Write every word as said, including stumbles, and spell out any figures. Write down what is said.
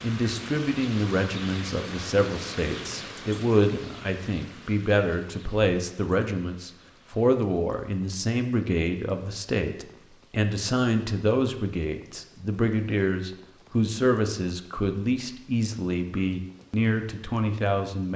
In distributing the regiments of the several States, it would, I think, be better to place the regiments for the war in the same brigade of the State, and assign to those brigades the brigadiers whose services could least easily be near to twenty thousand